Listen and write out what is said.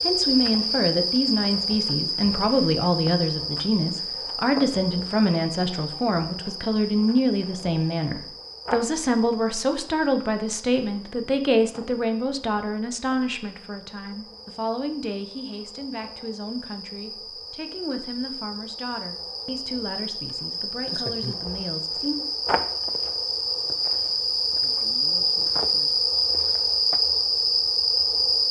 Hence we may infer that these 9 species, and probably all the others of the genus, are descended from an ancestral form which was colored in nearly the same manner. Those assembled were so startled by this statement that they gazed at the Rainbow's daughter in astonishment for a time. The following day he hastened back to his own country, taking with him the farmer's daughter. These 2 latter species, the bright colors of the males, seem...